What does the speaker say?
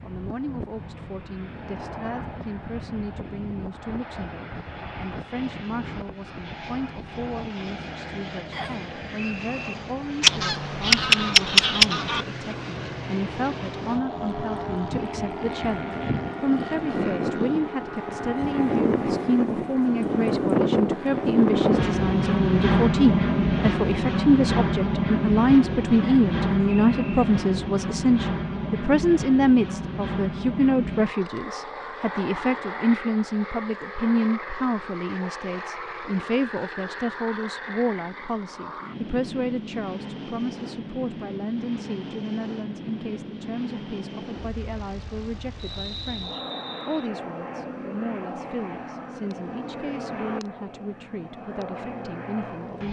On the morning of August 14, D'Estrades came personally to bring the news to Luxembourg, and the French marshal was on the point of forwarding a message to Versailles when he heard that Orange was advancing with his army to attack him, and he felt that honor compelled him to accept the challenge. From the very first, William had kept steadily in view the scheme of forming a great coalition to curb the ambitious designs of Louis XIV, and for effecting this object, an alliance between England and the United Provinces was essential. The presence in their midst of the Huguenot refugees had the effect of influencing public opinion powerfully in the States in favor of their stadholder's warlike policy. He persuaded Charles to promise his support by land and sea to the Netherlands in case the terms of peace offered by the Allies were rejected by the French. All these words were more or less failures, since in each case William had to retreat without effecting anything of